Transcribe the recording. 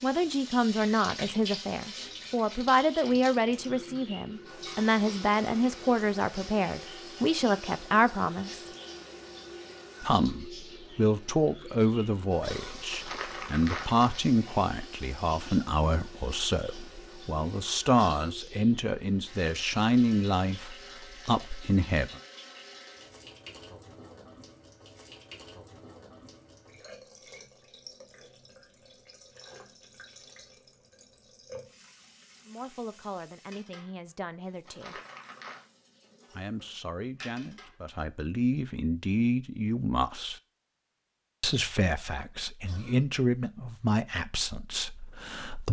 Whether G comes or not is his affair, for provided that we are ready to receive him, and that his bed and his quarters are prepared, we shall have kept our promise. Come, we'll talk over the voyage, and departing quietly half an hour or so, while the stars enter into their shining life up in heaven. More full of color than anything he has done hitherto. I am sorry, Janet, but I believe indeed you must. Mrs. Fairfax, in the interim of my absence,